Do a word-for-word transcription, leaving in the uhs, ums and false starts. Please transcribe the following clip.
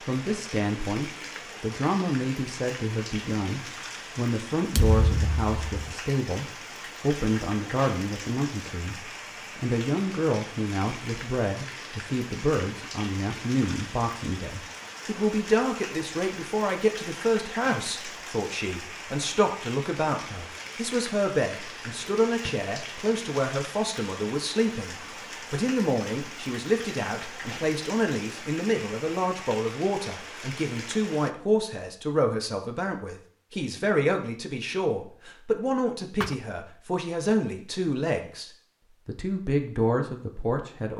From this standpoint, the drama may be said to have begun when the front doors of the house with the stable opened on the garden with the monkey tree, and a young girl came out with bread to feed the birds on the afternoon of Boxing Day. "It will be dark at this rate before I get to the first house," thought she, and stopped to look about her. This was her bed, and stood on a chair close to where her foster mother was sleeping. But in the morning she was lifted out and placed on a leaf in the middle of a large bowl of water, and given two white horsehairs to row herself about with. "He's very ugly, to be sure, but one ought to pity her, for she has only two legs." The two big doors of the porch had